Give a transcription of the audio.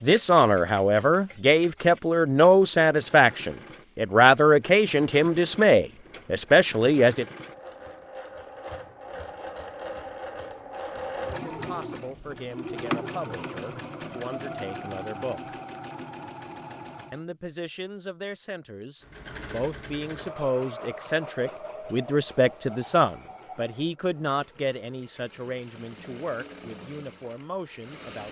This honor, however, gave Kepler no satisfaction. It rather occasioned him dismay, especially as it was possible for him to get a publisher to undertake another book. And the positions of their centers, both being supposed eccentric with respect to the sun, but he could not get any such arrangement to work with uniform motion about